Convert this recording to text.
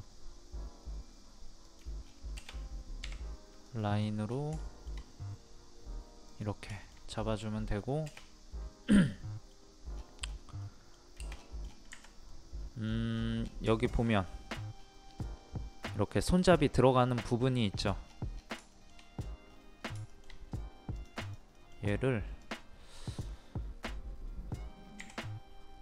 라인으로 이렇게 잡아주면 되고 여기 보면 이렇게 손잡이 들어가는 부분이 있죠. 얘를